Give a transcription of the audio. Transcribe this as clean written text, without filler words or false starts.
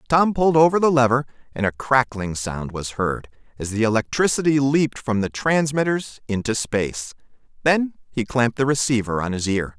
Tom pulled over the lever, and a crackling sound was heard as the electricity leaped from the transmitters into space. Then he clamped the receiver on his ear.